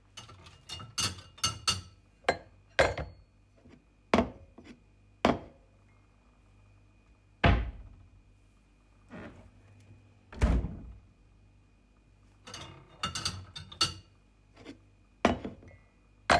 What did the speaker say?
(no speech)